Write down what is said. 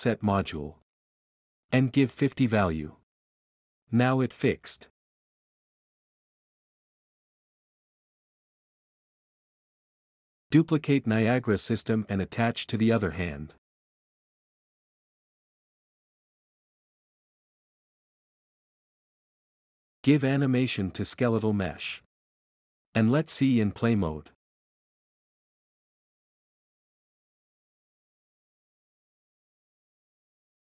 set module. And give 50 value. Now it fixed. Duplicate Niagara system and attach to the other hand. Give animation to skeletal mesh. And let's see in play mode.